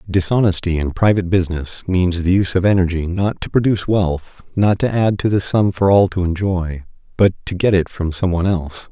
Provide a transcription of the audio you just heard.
Dishonesty in private business means the use of energy not to produce wealth, not to add to the sum for all to enjoy, but to get it from someone else.